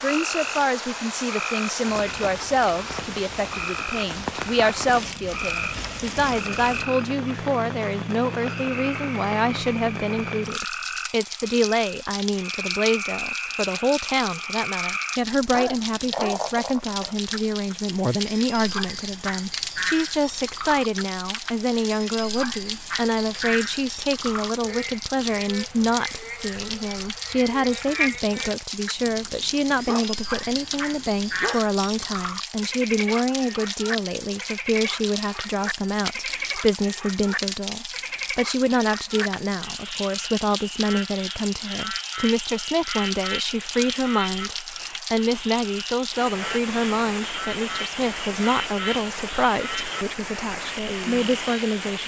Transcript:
For insofar as we conceive a thing similar to ourselves to be affected with pain, we ourselves feel pain. Besides, as I've told you before, there is no earthly reason why I should have been included. It's the delay, I mean, for the Blaisdells, for the whole town, for that matter. Yet her bright and happy face reconciled him to the arrangement more than any argument could have done. She's just excited now, as any young girl would be, and I'm afraid she's taking a little wicked pleasure in not seeing him. She had had a savings bank book, to be sure, but she had not been able to put anything in the bank for a long time, and she had been worrying a good deal lately for fear she would have to draw some out. Business had been so dull. But she would not have to do that now, of course, with all this money that had come to her. To Mr. Smith one day she freed her mind, and Miss Maggie so seldom freed her mind that Mr. Smith was not a little surprised, which was attached to made this organization